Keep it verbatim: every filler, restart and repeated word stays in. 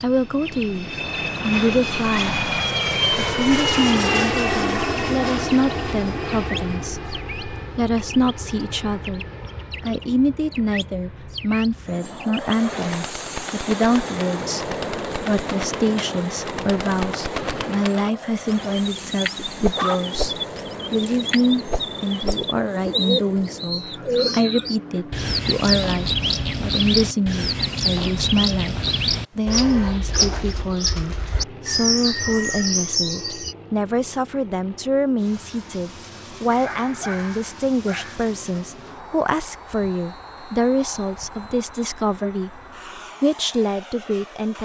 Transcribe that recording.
I will go to you, and we will fly. But from this moment until then, let us not tempt Providence. Let us not see each other. I imitate neither Manfred nor Antony, but without words, or prestations, or vows, my life has entwined itself with yours. You leave me, and you are right in doing so. I repeat it, you are right, but in losing you, I lose my life. The young man stood before him, sorrowful and resolute. Never suffer them to remain seated while answering distinguished persons who ask for you. The results of this discovery, which led to great encouragement,